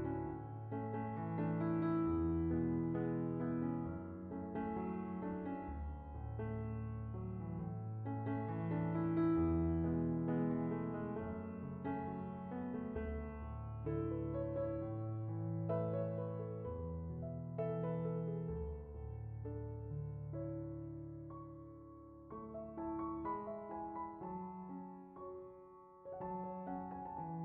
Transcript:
(no speech)